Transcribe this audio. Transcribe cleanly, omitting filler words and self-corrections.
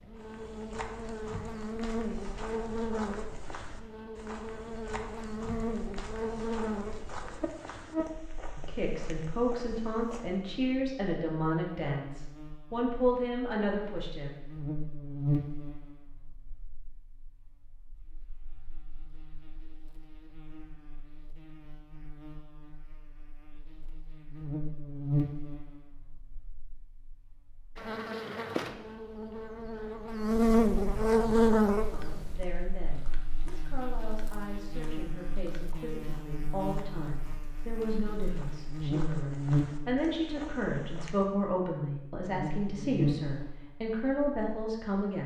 Kicks and pokes and taunts and cheers and a demonic dance. One pulled him, another pushed him. There and then, Miss Carlyle's eyes searching her face inquisitively all the time. There was no difference, she murmured. And then she took courage and spoke more openly. "I was asking to see you, sir, and Colonel Bethel's come again."